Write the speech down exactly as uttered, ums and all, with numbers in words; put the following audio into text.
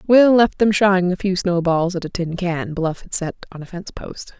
Will left them shying a few snowballs at a tin can Bluff had set on a fence post.